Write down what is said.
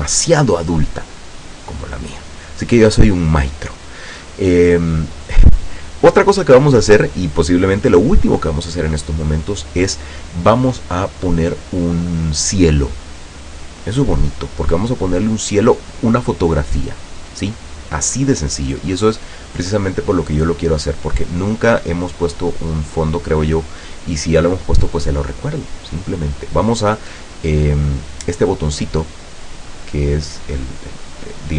demasiado adulta como la mía. Así que yo soy un maestro. Otra cosa que vamos a hacer, y posiblemente lo último que vamos a hacer en estos momentos, es vamos a poner un cielo. Eso es bonito, porque vamos a ponerle un cielo, una fotografía, ¿sí? Así de sencillo. Y eso es precisamente por lo que yo lo quiero hacer, porque nunca hemos puesto un fondo, creo yo, y si ya lo hemos puesto, pues se lo recuerdo. Simplemente vamos a este botoncito, que es el